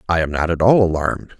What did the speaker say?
I am not at all alarmed.